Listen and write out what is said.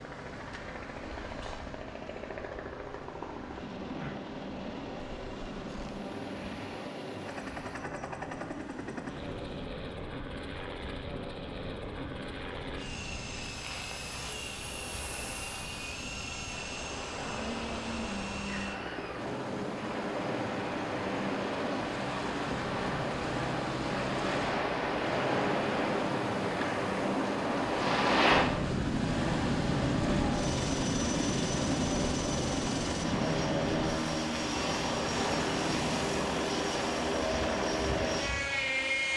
(no speech)